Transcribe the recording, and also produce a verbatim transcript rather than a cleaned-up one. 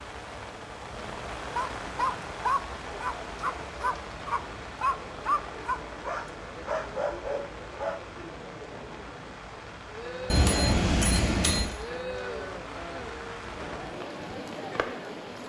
(no speech)